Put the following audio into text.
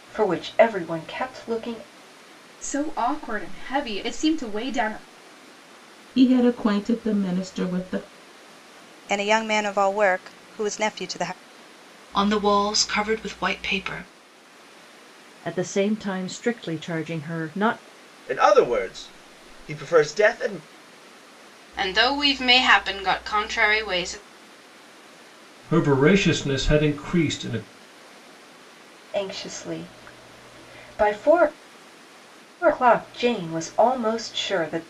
for which everyone kept looking. So awkward and heavy, it seemed to weigh down. He had acquainted the minister with the and a young man of all work, who was nephew to the house. On the walls covered with white paper. At the same time strictly charging her not. In other words, he prefers death and though we've mayhappen got contrary ways. Her voraciousness had increased in anxiously. By 4 o'clock Jane was almost sure that